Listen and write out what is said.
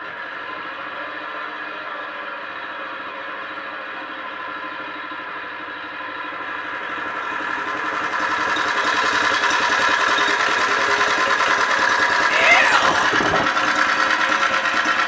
(no speech)